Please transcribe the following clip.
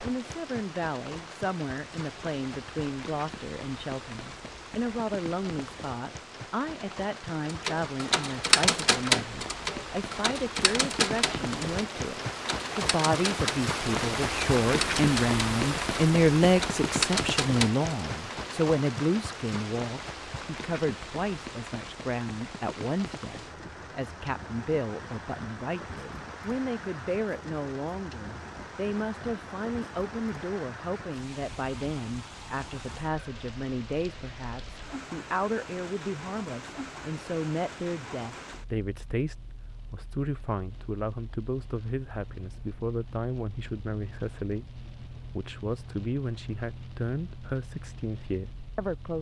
In the Severn Valley, somewhere in the plain between Gloucester and Cheltenham, in a rather lonely spot, I at that time traveling on a bicycle motor, I spied a curious erection and went to it. The bodies of these people were short and round, and their legs exceptionally long, so when a blueskin walked, he covered twice as much ground at one step as Captain Bill or Button Bright did. When they could bear it no longer, they must have finally opened the door, hoping that by then, after the passage of many days perhaps, the outer air would be harmless, and so met their death. David's taste was too refined to allow him to boast of his happiness before the time when he should marry Cecily, which was to be when she had turned her 16th year. Ever close